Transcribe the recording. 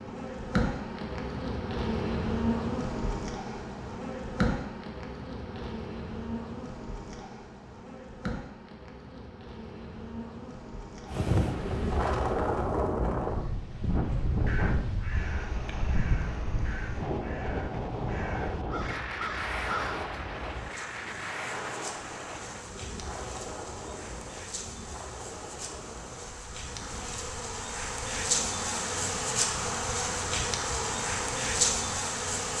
(no speech)